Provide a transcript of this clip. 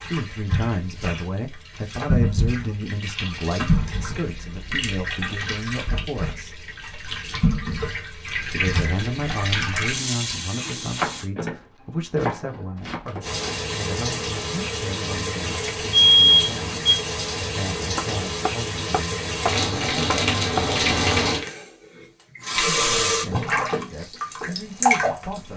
2 or 3 times, by the way, I thought I observed in the indistinct light the skirts of a female figure going up before us. She laid her hand on my arm and carried me on to one of the front streets, of which there are several in that part.